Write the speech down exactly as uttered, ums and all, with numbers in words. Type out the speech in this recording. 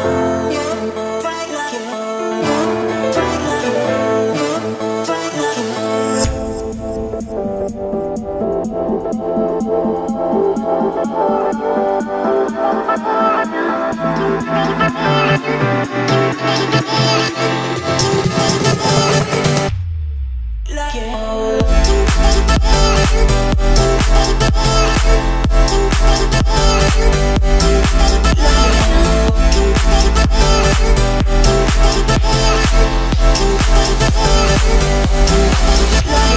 (no speech)